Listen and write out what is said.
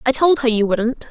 I told her you wouldn't.